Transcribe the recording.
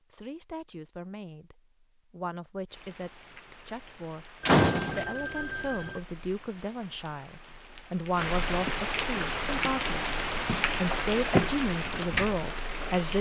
3 statues were made, one of which is at Chatsworth, the elegant home of the Duke of Devonshire, and one was lost at sea in Arcus, and saved a genius to the world, as